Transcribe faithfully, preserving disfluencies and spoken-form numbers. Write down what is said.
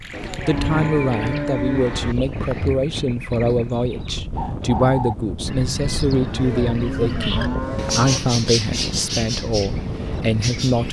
The time arrived that we were to make preparation for our voyage, to buy the goods necessary to the undertaking. I found they had spent all, and had not